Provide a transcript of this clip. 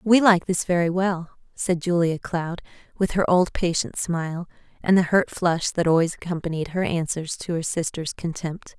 "We like this very well," said Julia Cloud, with her old patient smile and the hurt flush that always accompanied her answers to her sister's contempt.